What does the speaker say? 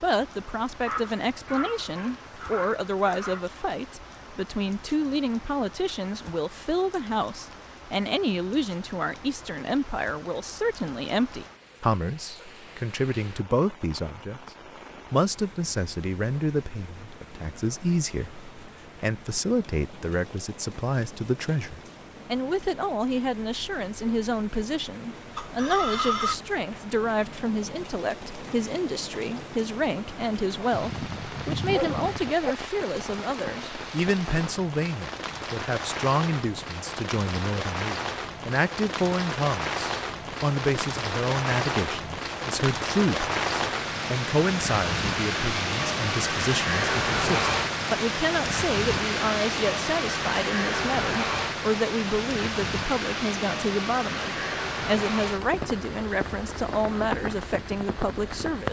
but the prospect of an explanation, or otherwise of a fight, between two leading politicians will fill the House, and any allusion to our Eastern Empire will certainly empty. Commerce, contributing to both these objects, must of necessity render the payment of taxes easier, and facilitate the requisite supplies to the treasury. And with it all he had an assurance in his own position, a knowledge of the strength derived from his intellect, his industry, his rank, and his wealth, which made him altogether fearless of others. Even Pennsylvania would have strong inducements to join the Northern League. An active foreign commerce, on the basis of her own navigation, is her true policy, and coincides with the opinions and dispositions of her citizens. But we cannot say that we are as yet satisfied in this matter, or that we believe that the public has got to the bottom of it, as it has a right to do in reference to all matters affecting the public service.